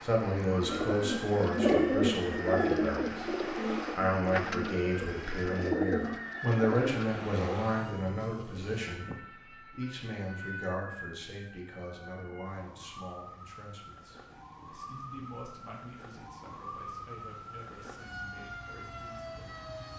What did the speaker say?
Semolino's close forms would bristle with rifle barrels. Iron-like brigades would appear in the rear. When the regiment was aligned in another position, each man's regard for his safety caused another line of small entrenchments. This is the most magnificent sacrifice I have ever seen made for a principle.